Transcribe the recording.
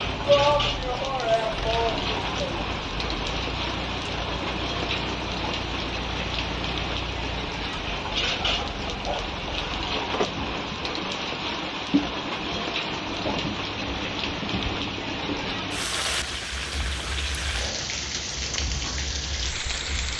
(no speech)